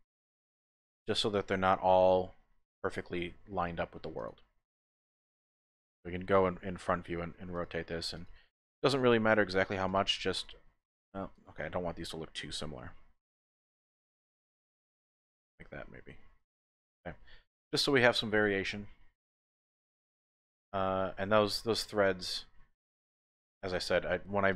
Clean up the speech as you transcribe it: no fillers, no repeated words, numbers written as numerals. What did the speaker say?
just so that they're not all perfectly lined up with the world. We can go in front view and rotate this, and it doesn't really matter exactly how much, just, oh, okay, I don't want these to look too similar. Like that, maybe. Okay. Just so we have some variation. And those threads, as I said, when I